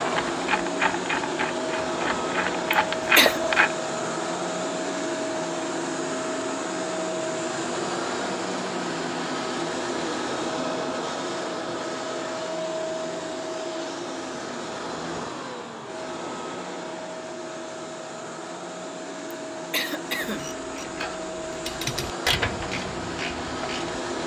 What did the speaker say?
(no speech)